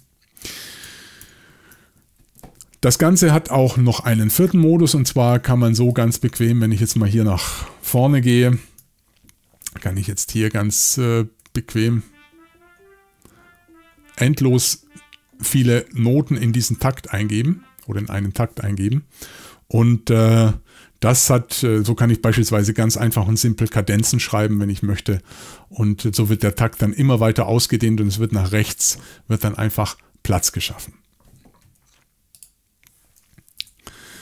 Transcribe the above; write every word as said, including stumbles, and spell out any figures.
Das Ganze hat auch noch einen vierten Modus, und zwar kann man so ganz bequem, wenn ich jetzt mal hier nach vorne gehe, kann ich jetzt hier ganz äh, bequem endlos viele Noten in diesen Takt eingeben oder in einen Takt eingeben. Und äh, das hat, äh, so kann ich beispielsweise ganz einfach und simpel Kadenzen schreiben, wenn ich möchte. Und so wird der Takt dann immer weiter ausgedehnt und es wird nach rechts, wird dann einfach Platz geschaffen.